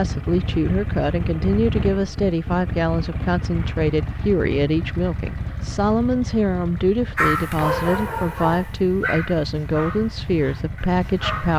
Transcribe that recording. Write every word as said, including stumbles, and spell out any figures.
Passively chewed her cud and continued to give a steady five gallons of concentrated fury at each milking. Solomon's harem dutifully deposited from five to a dozen golden spheres of packaged powder